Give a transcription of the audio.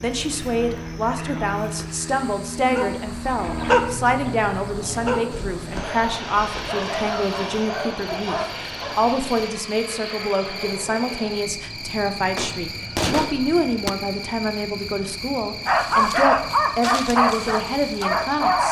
Then she swayed, lost her balance, stumbled, staggered, and fell, sliding down over the sun-baked roof and crashing off it through the tangle of Virginia Creeper beneath, all before the dismayed circle below could give a simultaneous, terrified shriek. She won't be new anymore by the time I'm able to go to school, and get everybody was ahead of me in class.